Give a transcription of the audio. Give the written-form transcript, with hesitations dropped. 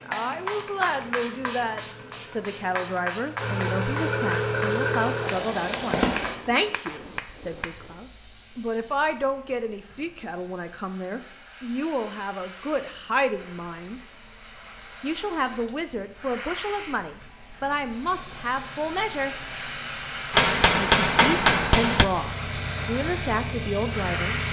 "I will gladly do that," said the cattle driver, and he opened the sack. Little Klaus struggled out at once. "Thank you," said Big Klaus. "But if I don't get any sea cattle when I come there, you will have a good hiding mine." "You shall have the wizard for a bushel of money, but I must have full measure." This is deep and broad. Threw in the sack with the old driver,